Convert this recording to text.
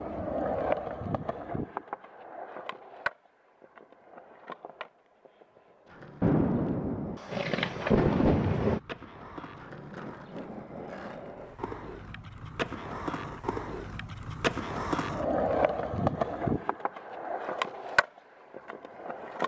(no speech)